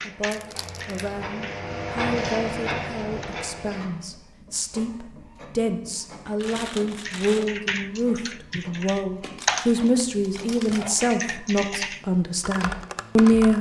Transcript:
Above, around, high-vaulted hell expands, steep, dense, a labyrinth walled and roofed with woe, whose mysteries even itself not understand. Near